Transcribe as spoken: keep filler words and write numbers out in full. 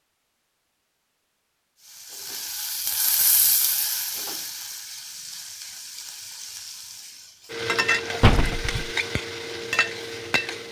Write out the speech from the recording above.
(no speech)